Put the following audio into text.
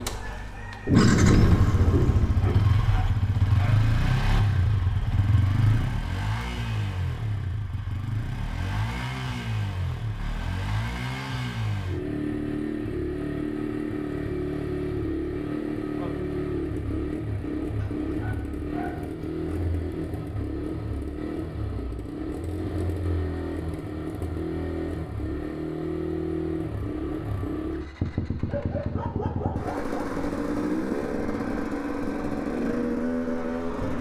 (no speech)